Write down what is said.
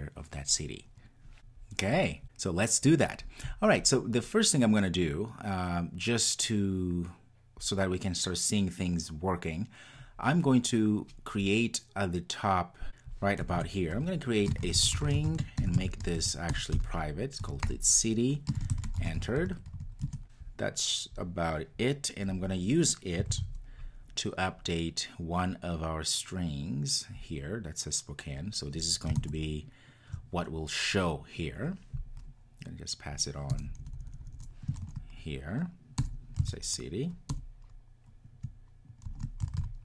of that city. Okay, so let's do that. All right, so the first thing I'm going to do, so that we can start seeing things working, I'm going to create at the top right about here, I'm going to create a string and make this actually private. It's called the city entered. That's about it, and I'm going to use it to update one of our strings here that says Spokane. So this is going to be what will show here. And just pass it on here. Say city.